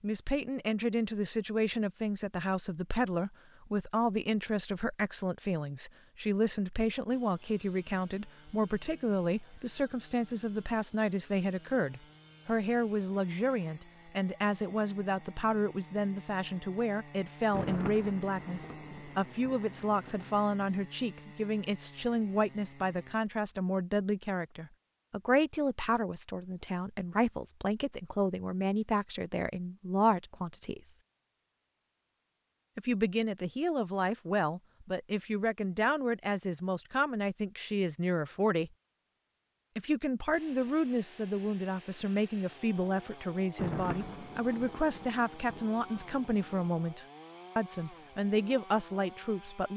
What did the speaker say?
Miss Peyton entered into the situation of things at the house of the peddler with all the interest of her excellent feelings. She listened patiently while Katy recounted, more particularly, the circumstances of the past night as they had occurred. Her hair was luxuriant, and as it was without the powder it was then the fashion to wear, it fell in raven blackness. A few of its locks had fallen on her cheek, giving its chilling whiteness by the contrast a more deadly character. A great deal of powder was stored in the town, and rifles, blankets, and clothing were manufactured there in large quantities. If you begin at the heel of life, well, but if you reckon downward, as is most common, I think she is nearer 40. If you can pardon the rudeness, said the wounded officer, making a feeble effort to raise his body, I would request to have Captain Lawton's company for a moment. Hudson, and they give us light troops, but